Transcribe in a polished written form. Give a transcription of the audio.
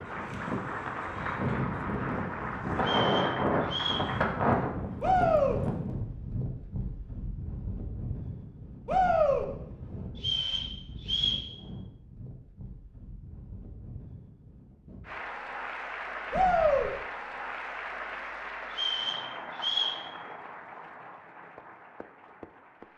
(no speech)